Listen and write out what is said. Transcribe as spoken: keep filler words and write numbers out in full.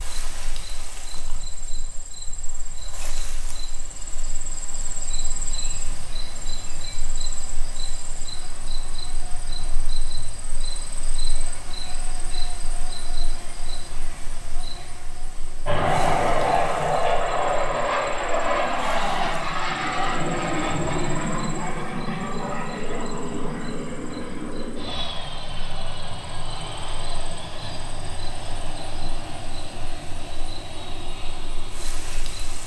(no speech)